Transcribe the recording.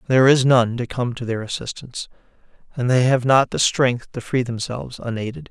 There is none to come to their assistance, and they have not the strength to free themselves unaided.